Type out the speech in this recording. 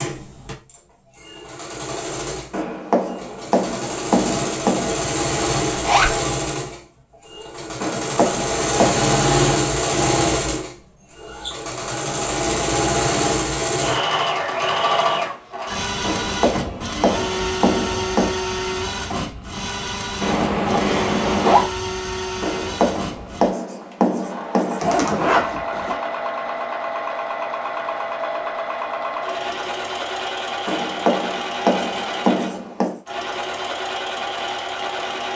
(no speech)